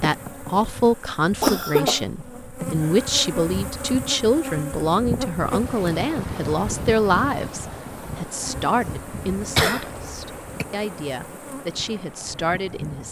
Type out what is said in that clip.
that awful conflagration in which she believed 2 children belonging to her uncle and aunt had lost their lives had started in the sawdust. The idea that she had started in his